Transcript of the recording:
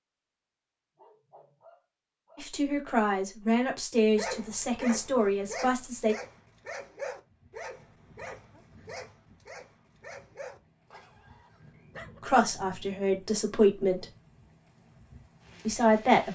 Deaf to her cries, ran upstairs to the second story as fast as they could. Cross after her disappointment. Beside that,